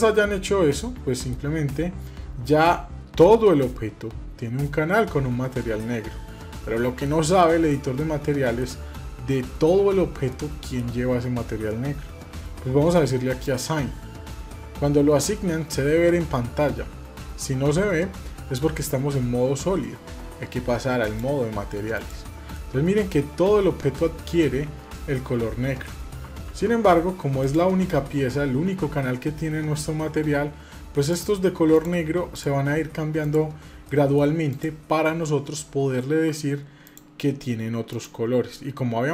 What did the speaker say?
hayan hecho eso, pues simplemente ya todo el objeto tiene un canal con un material negro. Pero lo que no sabe el editor de materiales de todo el objeto, quién lleva ese material negro. Pues vamos a decirle aquí assign. Cuando lo asignan se debe ver en pantalla. Si no se ve es porque estamos en modo sólido. Hay que pasar al modo de materiales. Entonces miren que todo el objeto adquiere el color negro. Sin embargo, como es la única pieza, el único canal que tiene nuestro material, pues estos de color negro se van a ir cambiando gradualmente para nosotros poderle decir que tienen otros colores. Y como habíamos